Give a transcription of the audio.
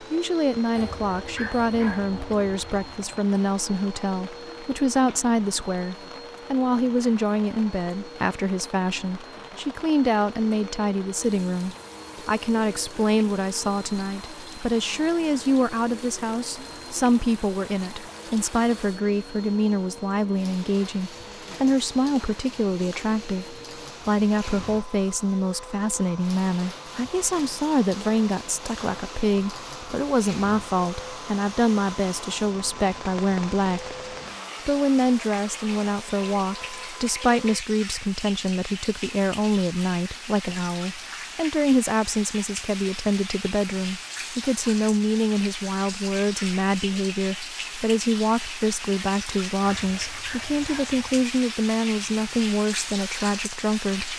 Usually at 9 o'clock, she brought in her employer's breakfast from the Nelson Hotel, which was outside the square, and while he was enjoying it in bed, after his fashion, she cleaned out and made tidy the sitting room. I cannot explain what I saw tonight, but as surely as you were out of this house, some people were in it. In spite of her grief, her demeanor was lively and engaging, and her smile particularly attractive, lighting up her whole face in the most fascinating manner. I guess I'm sorry that Vrain got stuck like a pig, but it wasn't my fault, and I've done my best to show respect by wearing black. Berwin then dressed and went out for a walk, despite Miss Greaves' contention that he took the air only at night, like an owl, and during his absence Mrs. Kebby attended to the bedroom. He could see no meaning in his wild words and mad behavior, but as he walked briskly back to his lodgings, he came to the conclusion that the man was nothing worse than a tragic drunkard,